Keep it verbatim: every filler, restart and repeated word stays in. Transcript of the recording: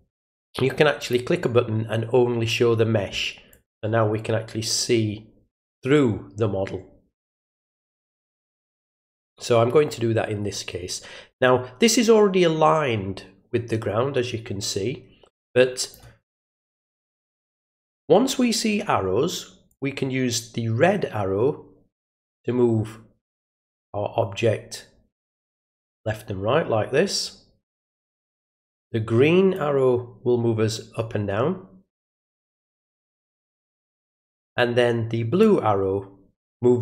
you can actually click a button and only show the mesh. And now we can actually see through the model. So I'm going to do that in this case. Now this is already aligned with the ground, as you can see, but once we see arrows, we can use the red arrow to move our object left and right like this. The green arrow will move us up and down. And then the blue arrow moves